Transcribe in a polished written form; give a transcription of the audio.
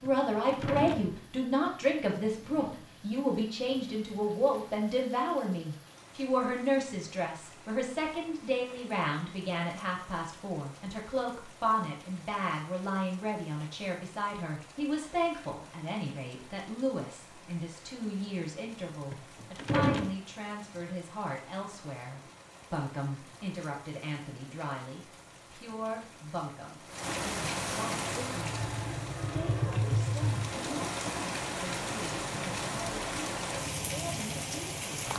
Brother, I pray you, do not drink of this brook. You will be changed into a wolf and devour me." She wore her nurse's dress, for her second daily round began at 4:30, and her cloak, bonnet, and bag were lying ready on a chair beside her. He was thankful, at any rate, that Louis, in this 2 years' interval, had finally transferred his heart elsewhere. "Bunkum," interrupted Anthony dryly. "Pure bunkum."